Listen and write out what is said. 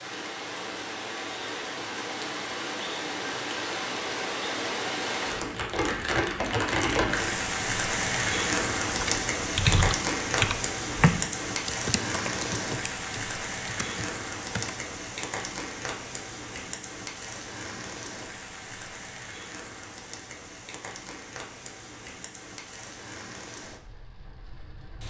(no speech)